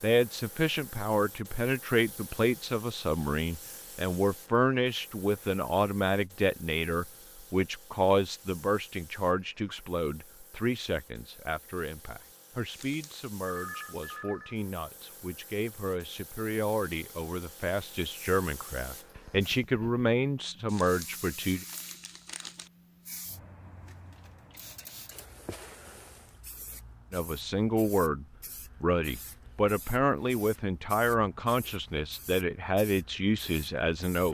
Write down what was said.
They had sufficient power to penetrate the plates of a submarine and were furnished with an automatic detonator which caused the bursting charge to explode 3 seconds after impact. Her speed submerged was 14 knots, which gave her a superiority over the fastest German craft, and she could remain submerged for 2 days. Of a single word, ruddy, but apparently with entire unconsciousness that it had its uses as an oath.